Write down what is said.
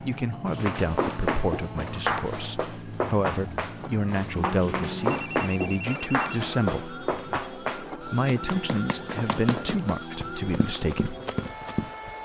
You can hardly doubt the purport of my discourse. However, your natural delicacy may lead you to dissemble. My attentions have been too marked to be mistaken.